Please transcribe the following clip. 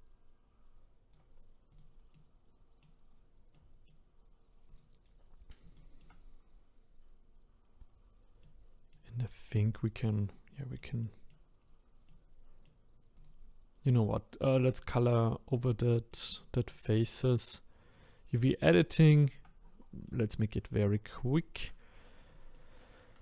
And I think we can, yeah, we can, you know what, let's color over that faces. UV editing, let's make it very quick.